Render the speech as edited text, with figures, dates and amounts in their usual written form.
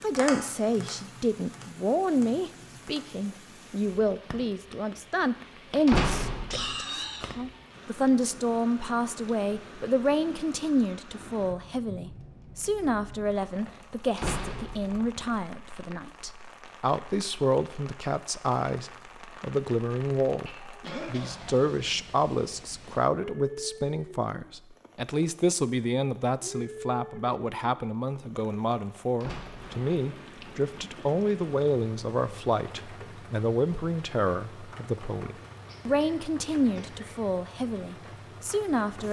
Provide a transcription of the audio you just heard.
I don't say she didn't warn me. Speaking, you will please to understand, in the strictest calm. The thunderstorm passed away, but the rain continued to fall heavily. Soon after 11, the guests at the inn retired for the night. Out they swirled from the cat's eyes of the glimmering wall. These dervish obelisks crowded with spinning fires. At least this will be the end of that silly flap about what happened a month ago in Modern 4. To me, drifted only the wailings of our flight and the whimpering terror of the pony. Rain continued to fall heavily. Soon after